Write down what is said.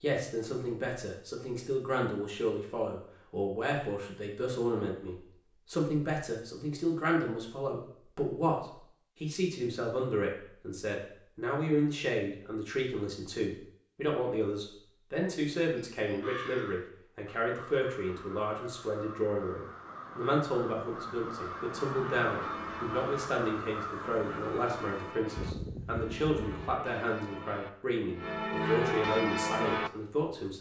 Yes, then something better, something still grander will surely follow, or wherefore should they thus ornament me? Something better, something still grander must follow, but what? He seated himself under it, and said, "Now we are in the shade, and the tree can listen too. We don't want the others." Then 2 servants came in rich livery, and carried the fir tree into a large and splendid drawing room. And the man told about Humpty Dumpty, that tumbled down, who notwithstanding came to the throne, and at last married the princess. And the children clapped their hands and cried, "Remy." The fir tree alone was silent, and he thought to himself,